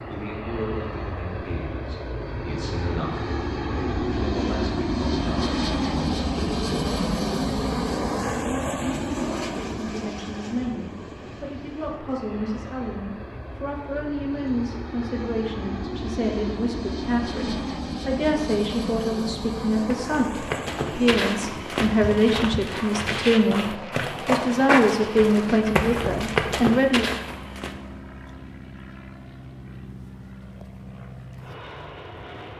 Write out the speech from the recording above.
It's enough. But it did not puzzle Mrs. Allen, for after only a moment's consideration, she said in a whisper to Catherine, I dare say she thought I was speaking of her son. Appearance, and her relationship to Mr. Turner, was desirous of being acquainted with her, and ready.